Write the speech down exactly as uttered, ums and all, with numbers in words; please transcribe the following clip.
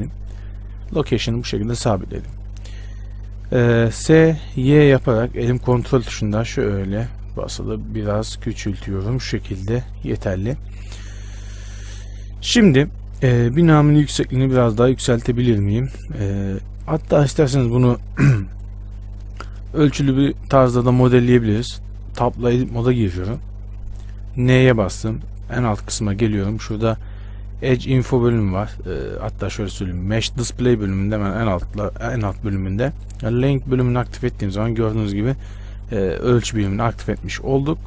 Location'ı bu şekilde sabitledim. Ee, S, Y yaparak elim kontrol tuşundan şöyle basılı biraz küçültüyorum. Şu şekilde yeterli. Şimdi e, binamın yüksekliğini biraz daha yükseltebilir miyim? E, hatta isterseniz bunu ölçülü bir tarzda da modelleyebiliriz. Tablo edit moda giriyorum. N'ye bastım. En alt kısma geliyorum. Şurada Edge Info bölümü var. E, hatta şöyle söyleyeyim. Mesh Display bölümünde hemen en altla, en alt bölümünde. Yani Length bölümünü aktif ettiğim zaman gördüğünüz gibi e, ölçü birimini aktif etmiş olduk.